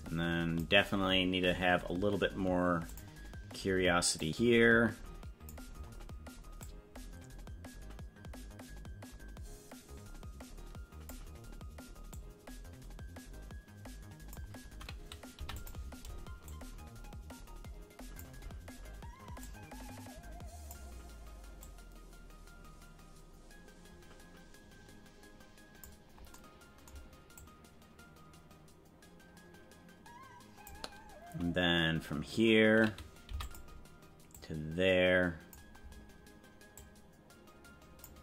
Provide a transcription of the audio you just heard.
And then definitely need to have a little bit more curiosity here. And then from here to there.